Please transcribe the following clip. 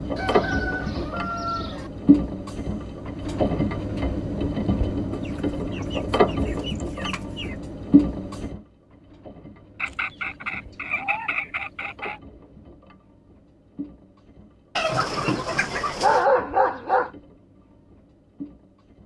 (no speech)